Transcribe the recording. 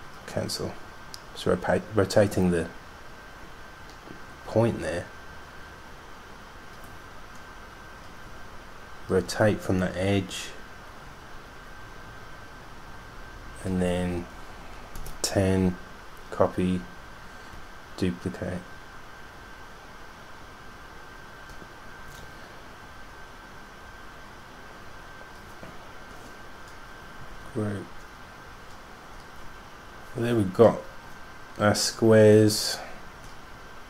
cancel. So rotating the point there. Rotate from the edge, and then 10, copy, duplicate. Great. There we've got our squares